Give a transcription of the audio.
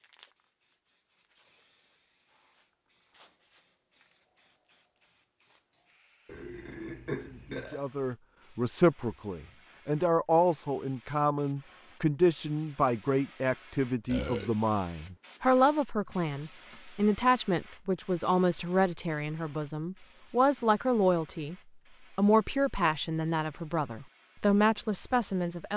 each other reciprocally, and are also in common conditioned by great activity of the mind. Her love of her clan, an attachment which was almost hereditary in her bosom, was, like her loyalty, a more pure passion than that of her brother. Though matchless specimens of